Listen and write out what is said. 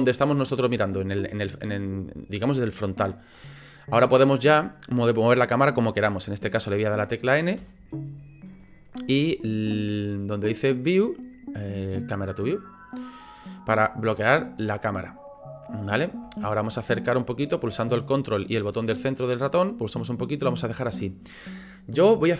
donde estamos nosotros mirando, digamos desde el frontal. Ahora podemos ya mover la cámara como queramos. En este caso le voy a dar la tecla N y donde dice View, Camera to View, para bloquear la cámara. ¿Vale? Ahora vamos a acercar un poquito pulsando el control y el botón del centro del ratón. Pulsamos un poquito y lo vamos a dejar así. Yo voy a